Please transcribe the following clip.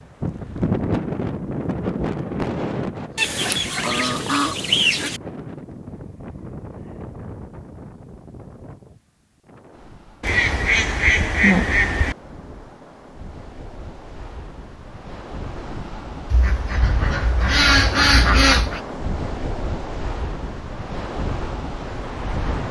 (no speech)